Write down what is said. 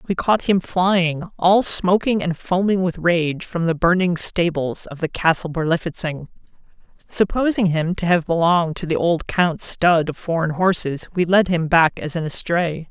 We caught him flying, all smoking and foaming with rage from the burning stables of the Castle Berlifitzing. Supposing him to have belonged to the old Count's stud of foreign horses, we led him back as an estray.